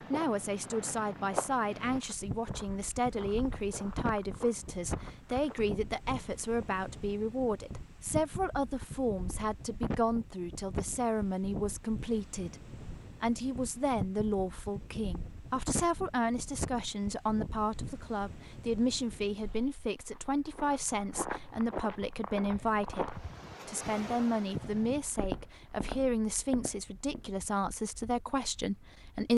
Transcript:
Now, as they stood side by side, anxiously watching the steadily increasing tide of visitors, they agreed that their efforts were about to be rewarded. Several other forms had to be gone through till the ceremony was completed, and he was then the lawful king. After several earnest discussions on the part of the club, the admission fee had been fixed at 25 cents and the public had been invited to spend their money for the mere sake of hearing the Sphinx's ridiculous answers to their question.